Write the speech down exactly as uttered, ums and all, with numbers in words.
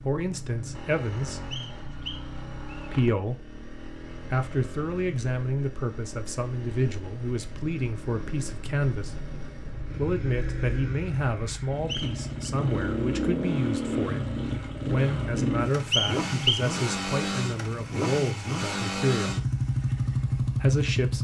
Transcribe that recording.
For instance, Evans, P O, after thoroughly examining the purpose of some individual who is pleading for a piece of canvas, will admit that he may have a small piece somewhere which could be used for it, when, as a matter of fact, he possesses quite a number of rolls of that material. As a ship's